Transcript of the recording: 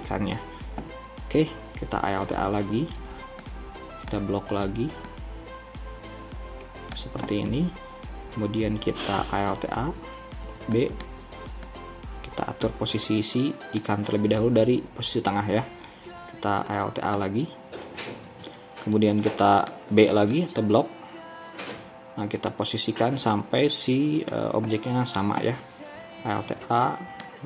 ikannya. Oke, kita ALTA lagi, kita blok lagi seperti ini, kemudian kita ALTA B, kita atur posisi isi ikan terlebih dahulu dari posisi tengah ya. Kita ALTA lagi, kemudian kita B lagi atau blok. Nah, kita posisikan sampai si objeknya sama ya. ALTA